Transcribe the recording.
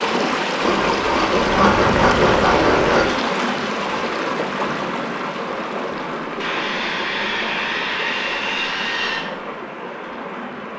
(no speech)